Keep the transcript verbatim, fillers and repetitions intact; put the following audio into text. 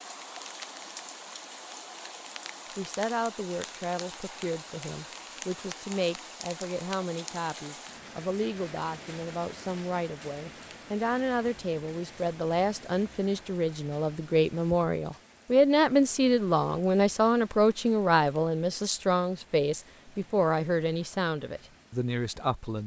He set out the work Traddles procured for him, which was to make, I forget how many copies, of a legal document about some right of way, and on another table we spread the last unfinished original of the great memorial. We had not been seated long when I saw an approaching arrival in Missus Strong's face before I heard any sound of it. "The nearest upland?"